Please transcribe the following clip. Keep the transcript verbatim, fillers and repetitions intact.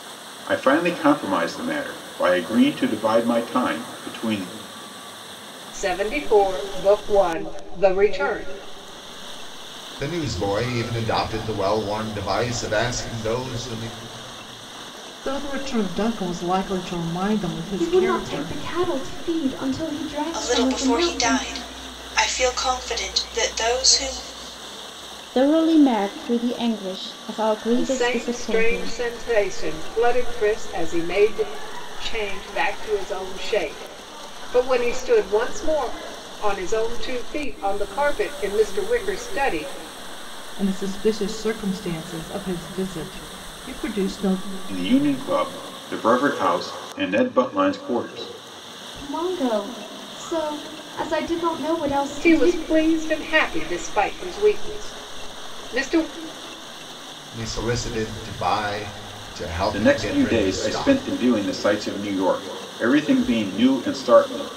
I finally compromised the matter by agreeing to divide my time between seventy-four, Book one, The Return. The newsboy even adopted the well-worn device of asking those who... Though the return of Duncan was likely to remind them of his character. He would not take the cattle to feed until he dressed. A little before he died, I feel confident that those who... thoroughly marked through the anguish of our grievous disappointment. The same strange sensation flooded Chris as he made the change back to his own shape. But when he stood once more on his own two feet on the carpet in Mister Wicker's study, and the suspicious circumstances of his visit, he produced no... in the Union Club, the Brevard House, and Ned Buntline's quarters. Mongo, so, as I did not know what else to do... He was pleased and happy despite his weakness. Mister He solicited to buy, to help... The next few days I spent in viewing the sights of New York, everything being new and startling.